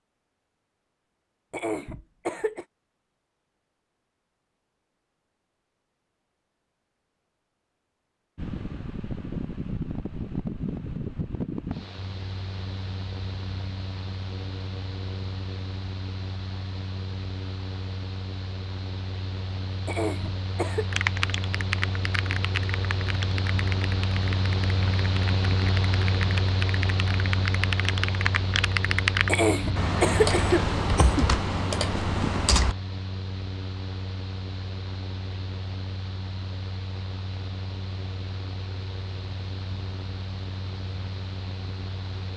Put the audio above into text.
(no speech)